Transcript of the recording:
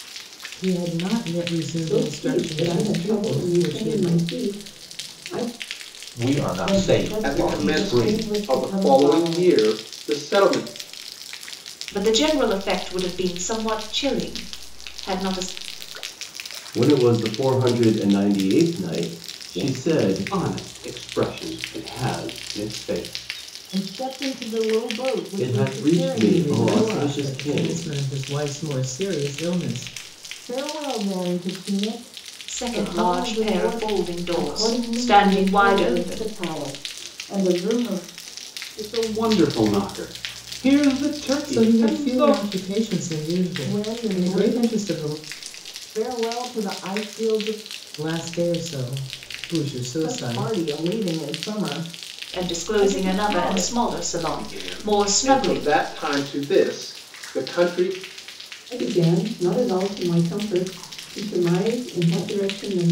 He had not yet received the instructions which he had made. We are not safe. At the commencement of the following year, the settlement. But the general effect would have been somewhat chilling, had not a... When it was the 498th night, she said, honest expression, it has its face. And stepped into the little boat. It hath reached me, O auspicious king. The commencement of his wife's more serious illness. Farewell, Mary Bettina. Second large pair of folding doors, standing wide open. And the room of... It's a wonderful knocker. Here's the turkey. So he had fewer occupations than usual. In the great interest of the... Farewell to the ice fields of... Last day or so. Boucher's suicide. Party are leaving in summer. And disclosing another and smaller salon, more snugly. From that time to this, the country... Again, not at all to my comfort. He surmised in what direction the